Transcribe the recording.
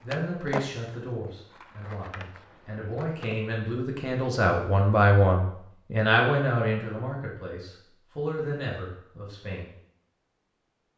Then the priest shut the doors and locked them, and a boy came and blew the candles out one by one, and I went out into the market place fuller than ever of Spain.